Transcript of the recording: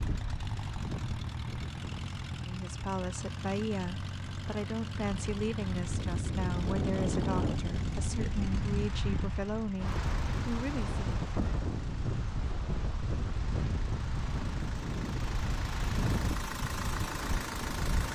in his palace at Bahia, but I don't fancy leaving this just now where there is a doctor, a certain Luigi Bufaloni, who really seems...